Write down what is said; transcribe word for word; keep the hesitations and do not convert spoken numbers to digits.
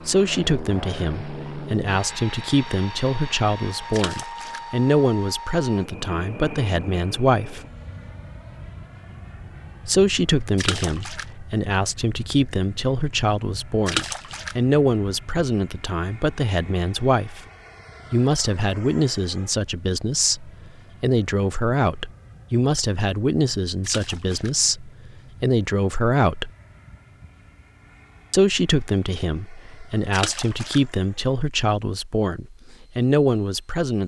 So she took them to him, and asked him to keep them till her child was born, and no one was present at the time but the headman's wife. So she took them to him, and asked him to keep them till her child was born, and no one was present at the time but the headman's wife. You must have had witnesses in such a business. And they drove her out. You must have had witnesses in such a business. And they drove her out. So she took them to him, and asked him to keep them till her child was born, and no one was present at